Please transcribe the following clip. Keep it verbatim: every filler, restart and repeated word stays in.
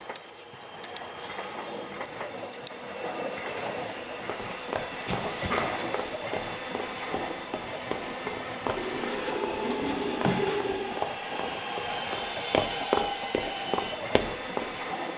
(no speech)